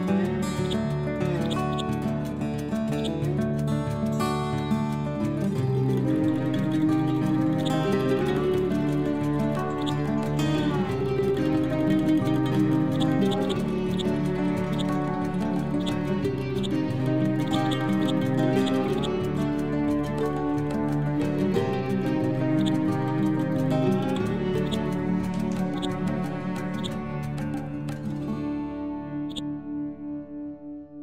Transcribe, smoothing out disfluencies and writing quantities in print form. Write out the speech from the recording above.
(no speech)